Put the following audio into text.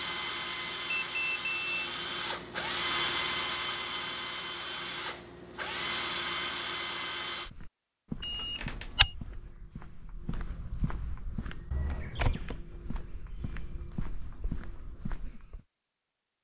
(no speech)